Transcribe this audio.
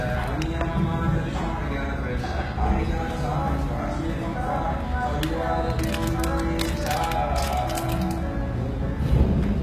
(no speech)